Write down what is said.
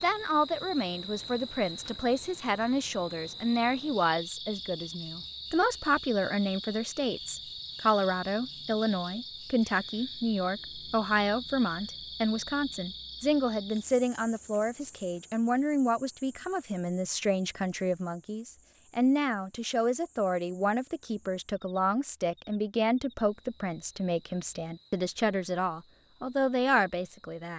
Then all that remained was for the Prince to place his head on his shoulders, and there he was as good as new. The most popular are named for their states: Colorado, Illinois, Kentucky, New York, Ohio, Vermont, and Wisconsin. Zingle had been sitting on the floor of his cage and wondering what was to become of him in this strange country of monkeys. And now, to show his authority, one of the keepers took a long stick and began to poke the Prince to make him stand. It is Cheddars at all, although they are basically that.